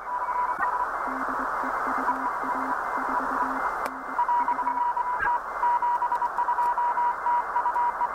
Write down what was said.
(no speech)